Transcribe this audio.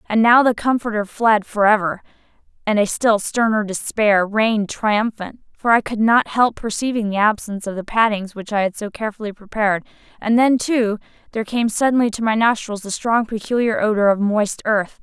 And now the Comforter fled forever, and a still sterner despair reigned triumphant, for I could not help perceiving the absence of the paddings which I had so carefully prepared. And then, too, there came suddenly to my nostrils the strong peculiar odor of moist earth,